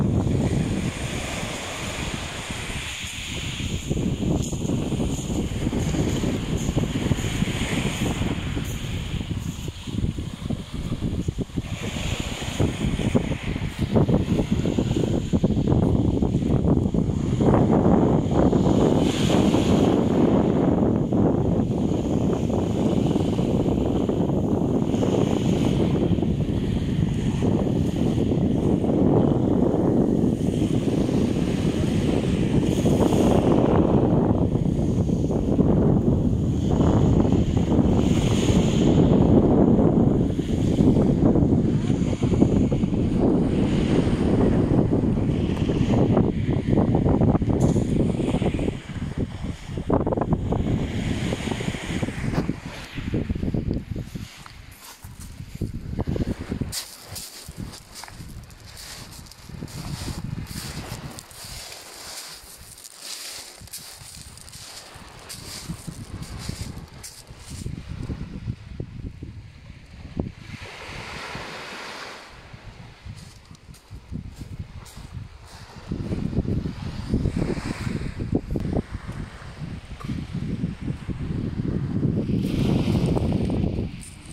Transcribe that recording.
(no speech)